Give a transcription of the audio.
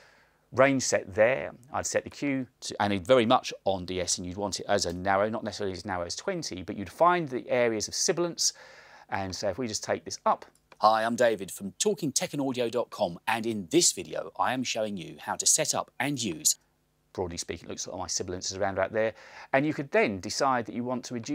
Range set there, I'd set the Q to, and very much on de-essing, you'd want it as a narrow, not necessarily as narrow as 20, but you'd find the areas of sibilance. And so if we just take this up. Hi, I'm David from TalkingTechAndAudio.com, and in this video I am showing you how to set up and use, broadly speaking, it looks like my sibilance is around about there, and you could then decide that you want to reduce